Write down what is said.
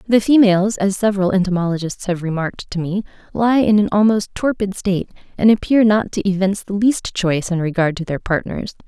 The females, as several entomologists have remarked to me, lie in an almost torpid state and appear not to evince the least choice in regard to their partners.